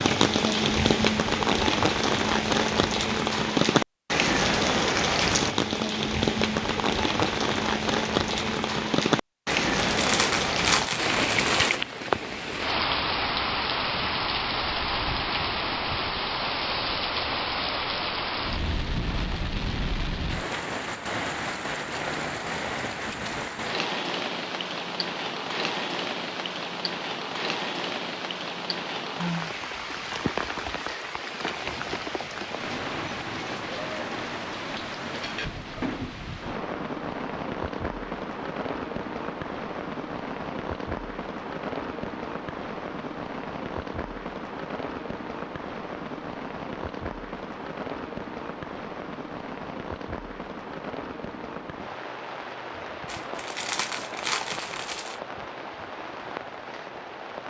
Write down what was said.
(no speech)